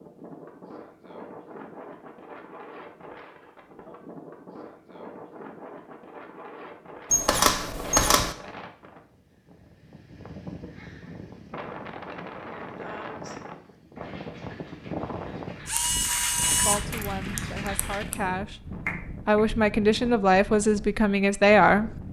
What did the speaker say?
Faulty one that has hard cash. I wish my condition of life was as becoming as they are.